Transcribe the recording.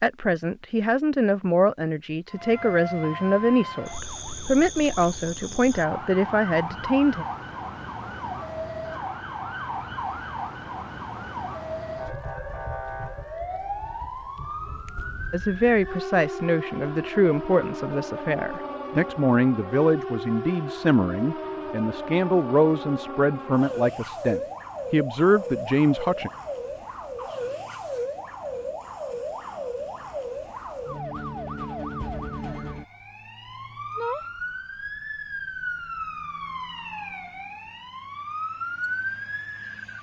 At present, he hasn't enough moral energy to take a resolution of any sort. Permit me also to point out that if I had detained him, has a very precise notion of the true importance of this affair. Next morning, the village was indeed simmering, and the scandal rose and spread from it like a stench. He observed that James Hutchings